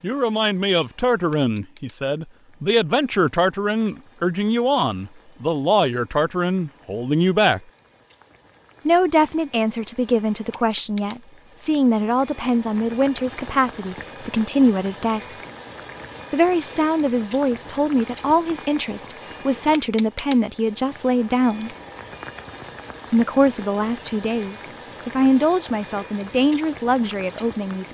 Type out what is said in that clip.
"You remind me of Tartarin," he said, "the adventure Tartarin urging you on, the lawyer Tartarin holding you back." No definite answer to be given to the question yet, seeing that it all depends on Midwinter's capacity to continue at his desk. The very sound of his voice told me that all his interest was centered in the pen that he had just laid down. In the course of the last 2 days, if I indulged myself in the dangerous luxury of opening these